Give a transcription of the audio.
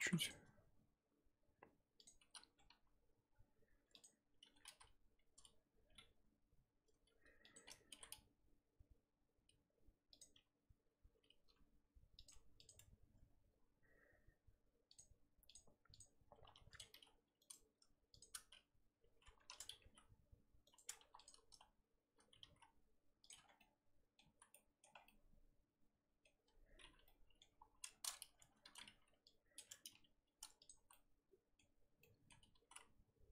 чуть.